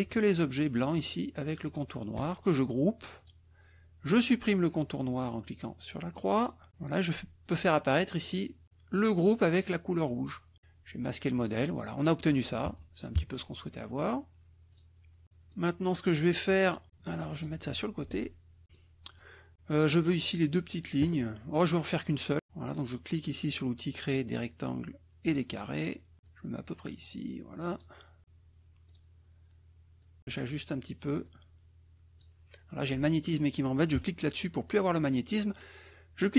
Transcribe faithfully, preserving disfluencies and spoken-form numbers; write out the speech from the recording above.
et que les objets blancs ici avec le contour noir que je groupe. Je supprime le contour noir en cliquant sur la croix. Voilà, je peux faire apparaître ici le groupe avec la couleur rouge. Je vais masquer le modèle, voilà, on a obtenu ça. C'est un petit peu ce qu'on souhaitait avoir. Maintenant, ce que je vais faire, alors je vais mettre ça sur le côté. Euh, je veux ici les deux petites lignes. Oh, je vais en faire qu'une seule. Voilà, donc je clique ici sur l'outil créer des rectangles et des carrés. Je le mets à peu près ici, voilà. J'ajuste un petit peu. Voilà, j'ai le magnétisme qui m'embête, je clique là-dessus pour plus avoir le magnétisme. Je clique